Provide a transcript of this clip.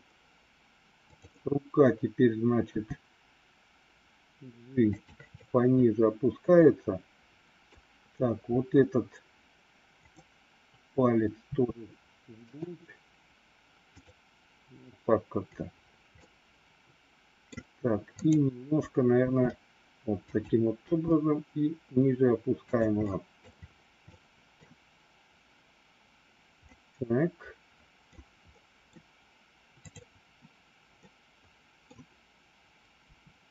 Рука теперь, значит, G пониже опускается. Так, вот этот палец тоже вглубь. Вот так как-то. Так, и немножко, наверное, вот таким вот образом и ниже опускаем его. Так.